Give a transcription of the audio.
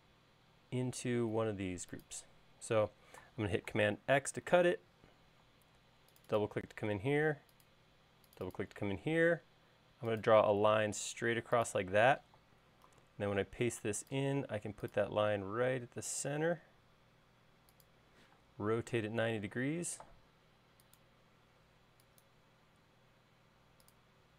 into one of these groups. So I'm going to hit Command X to cut it, double click to come in here, double click to come in here. I'm going to draw a line straight across like that. And then when I paste this in, I can put that line right at the center, rotate it 90 degrees.